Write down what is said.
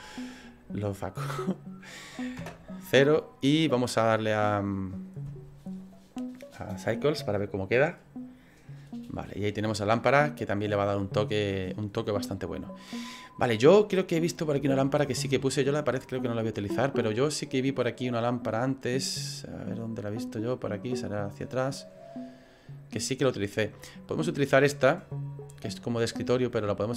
Lo saco. 0. Y vamos a darle a Cycles para ver cómo queda. Vale, y ahí tenemos a lámpara, que también le va a dar un toque bastante bueno. Vale, yo creo que he visto por aquí una lámpara que sí que puse. Yo la pared creo que no la voy a utilizar, pero yo sí que vi por aquí una lámpara antes. A ver dónde la he visto yo. Por aquí, será hacia atrás. Que sí que la utilicé. Podemos utilizar esta, que es como de escritorio, pero la podemos